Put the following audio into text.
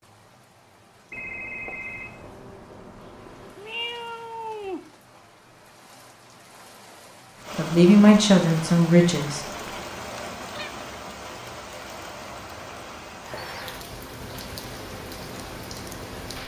Of leaving my children some riches.